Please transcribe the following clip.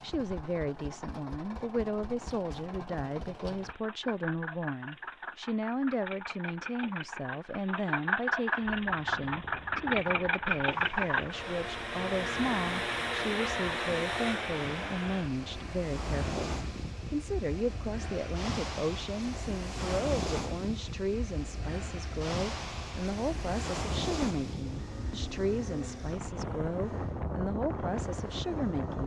She was a very decent woman, the widow of a soldier who died before his poor children were born. She now endeavored to maintain herself and them by taking in washing, together with the pay of the parish, which, although small, she received very thankfully and managed very carefully. Consider, you have crossed the Atlantic Ocean, seen groves of orange trees and spices grow, and the whole process of sugar making. Trees and spices grow, and the whole process of sugar making.